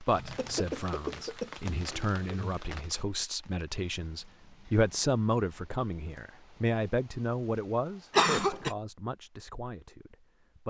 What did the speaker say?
But, said Franz, in his turn interrupting his host's meditations, you had some motive for coming here. May I beg to know what it was? It caused much disquietude.